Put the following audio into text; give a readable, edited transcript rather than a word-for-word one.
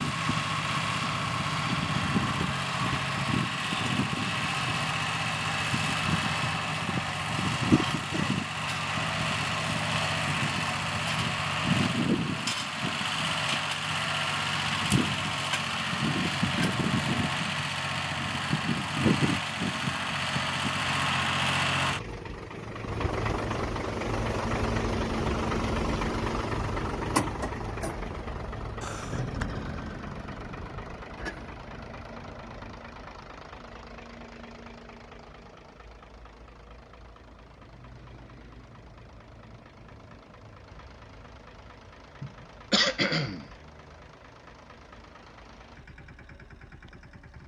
(no speech)